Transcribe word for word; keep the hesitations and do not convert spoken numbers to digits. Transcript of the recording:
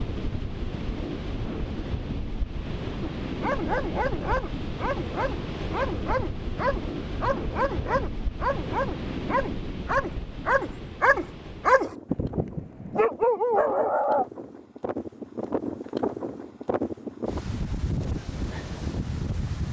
(no speech)